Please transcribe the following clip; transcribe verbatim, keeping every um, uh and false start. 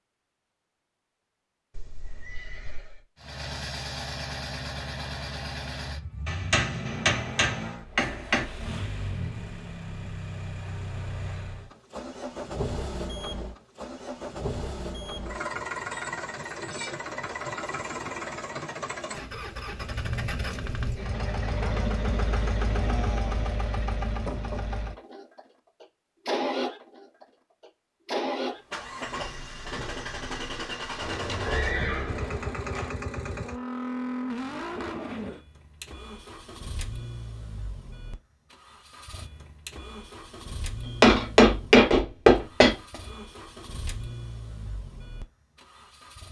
(no speech)